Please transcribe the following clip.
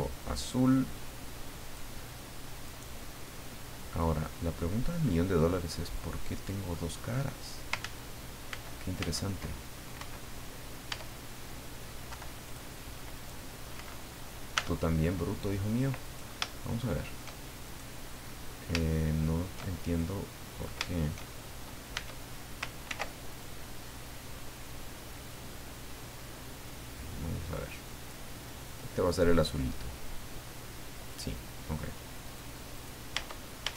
azul. Ahora, la pregunta del $1.000.000 es ¿por qué tengo dos caras? Qué interesante. Tú también, bruto, hijo mío. Vamos a ver. No entiendo por qué. Vamos a ver. Este va a ser el azulito. Sí, ok.